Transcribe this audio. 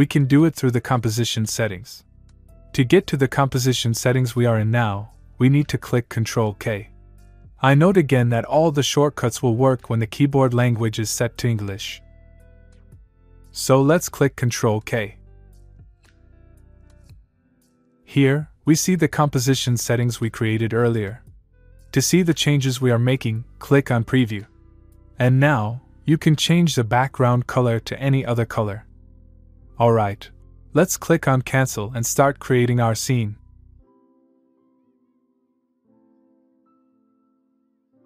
We can do it through the composition settings. To get to the composition settings we are in now, we need to click Ctrl-K. I note again that all the shortcuts will work when the keyboard language is set to English. So let's click Ctrl-K. Here, we see the composition settings we created earlier. To see the changes we are making, click on Preview. And now, you can change the background color to any other color. Alright, let's click on Cancel and start creating our scene.